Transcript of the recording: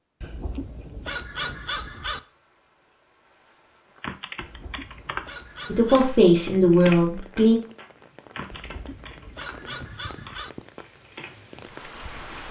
Beautiful face in the world. Click